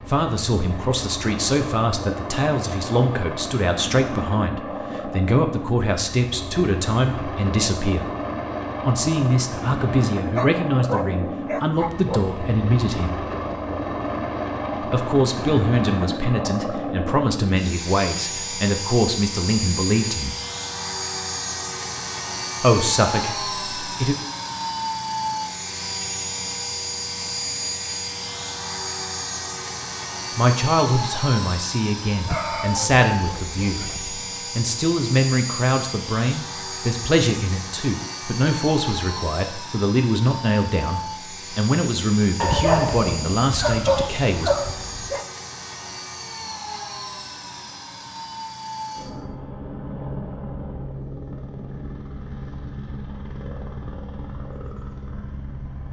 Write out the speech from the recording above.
Father saw him cross the street so fast that the tails of his long coat stood out straight behind, then go up the courthouse steps 2 at a time and disappear. On seeing this, the arquebusier, who recognized the ring, unlocked the door and admitted him. Of course, Bill Herndon was penitent and promised to mend his ways, and of course Mr. Lincoln believed him. Oh, Suffolk, my childhood's home I see again, and sadden with the view. And still as memory crowds the brain, there's pleasure in it too. But no force was required, for the lid was not nailed down, and when it was removed, a human body in the last stage of decay was...